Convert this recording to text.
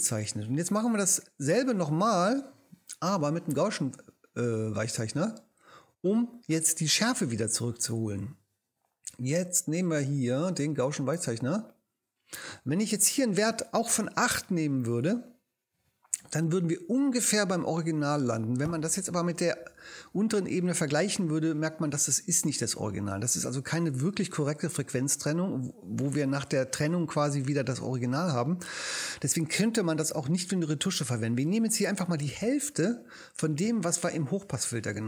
zeichnet. Und jetzt machen wir dasselbe nochmal, aber mit einem Gaußschen Weichzeichner, um jetzt die Schärfe wieder zurückzuholen. Jetzt nehmen wir hier den Gaußschen Weichzeichner. Wenn ich jetzt hier einen Wert auch von 8 nehmen würde, dann würden wir ungefähr beim Original landen. Wenn man das jetzt aber mit der unteren Ebene vergleichen würde, merkt man, dass das ist nicht das Original. Das ist also keine wirklich korrekte Frequenztrennung, wo wir nach der Trennung quasi wieder das Original haben. Deswegen könnte man das auch nicht für eine Retusche verwenden. Wir nehmen jetzt hier einfach mal die Hälfte von dem, was wir im Hochpassfilter genommen haben.